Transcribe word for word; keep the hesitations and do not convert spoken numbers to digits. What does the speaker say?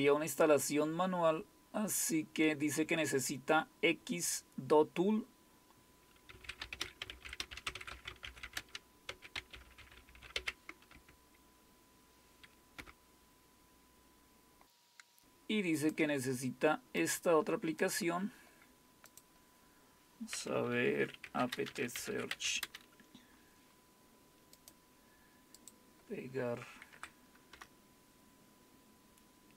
una instalación manual, así que dice que necesita X dos Tool. Y dice que necesita esta otra aplicación. Vamos a ver, apt search. Pegar.